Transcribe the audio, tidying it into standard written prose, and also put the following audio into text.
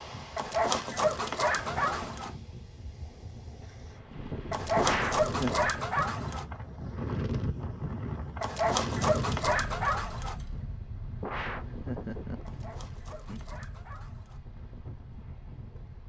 (no speech)